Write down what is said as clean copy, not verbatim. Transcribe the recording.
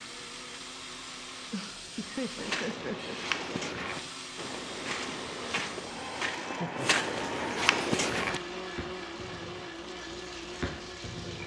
(no speech)